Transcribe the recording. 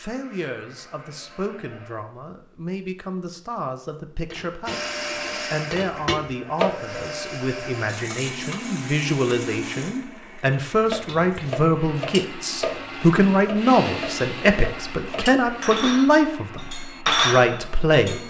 Failures of the spoken drama may become the stars of the picture palette, and there are the authors with imagination, visualization, and first-rate verbal gifts who can write novels and epics but cannot for the life of them write plays.